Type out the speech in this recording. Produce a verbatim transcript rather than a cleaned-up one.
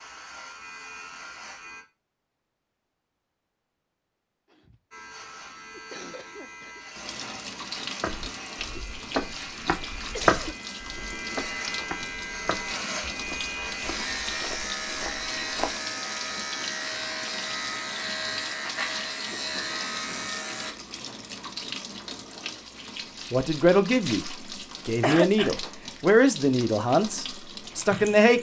What did Gretel give you? Gave me a needle. Where is the needle, Hans? Stuck in the hay